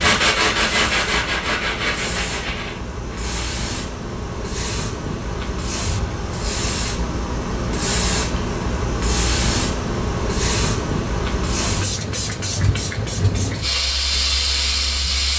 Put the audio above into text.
(no speech)